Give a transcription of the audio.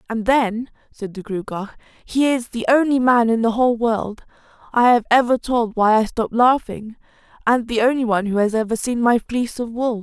"And then," said the Gruagach, "he is the only man in the whole world I have ever told why I stopped laughing, and the only one who has ever seen my fleece of wool."